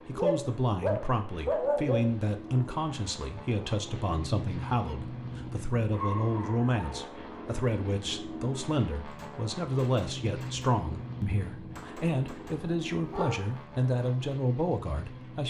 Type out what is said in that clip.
He closed the blind promptly, feeling that unconsciously he had touched upon something hallowed, the thread of an old romance, a thread which, though slender, was nevertheless yet strong. I'm here, and if it is your pleasure and that of General Beauregard, I